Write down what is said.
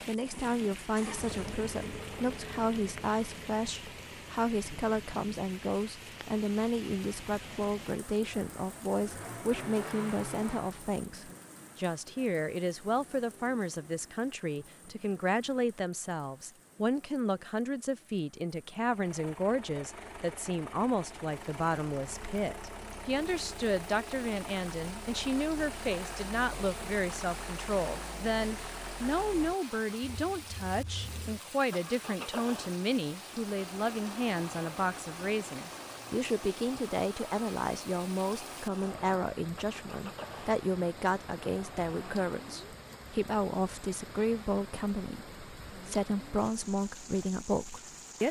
The next time you find such a person, note how his eyes flash, how his color comes and goes, and the many indescribable gradations of voice which make him the center of things. Just here, it is well for the farmers of this country to congratulate themselves. One can look hundreds of feet into caverns and gorges that seem almost like the bottomless pit. He understood Dr. Van Anden, and she knew her face did not look very self-controlled. Then, "No, Bertie, don't touch," in quite a different tone to Minnie, who laid loving hands on a box of raisins. You should begin today to analyze your most common error in judgment, that you may guard against their recurrence. Keep out of disagreeable company. Set a bronze monk reading a book.